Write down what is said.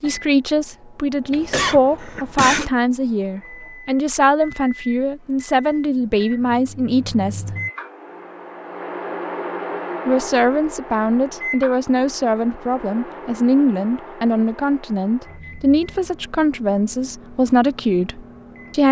These creatures breed at least 4 or 5 times a year, and you seldom find fewer than 7 little baby mice in each nest. Where servants abounded and there was no servant problem, as in England and on the Continent, the need for such contrivances was not acute.